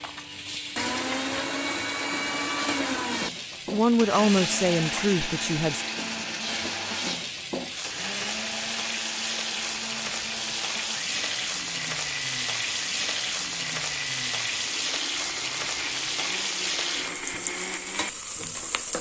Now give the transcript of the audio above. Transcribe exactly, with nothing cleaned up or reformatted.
One would almost say in truth that you had...